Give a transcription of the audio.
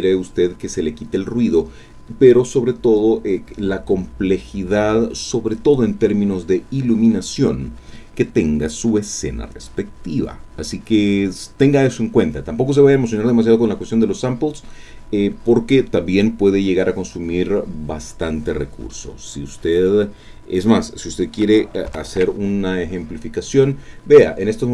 ¿Cree usted que se le quite el ruido? Pero sobre todo la complejidad, sobre todo en términos de iluminación, que tenga su escena respectiva. Así que tenga eso en cuenta. Tampoco se vaya a emocionar demasiado con la cuestión de los samples, porque también puede llegar a consumir bastante recursos. Si usted, es más, si usted quiere hacer una ejemplificación, vea, en estos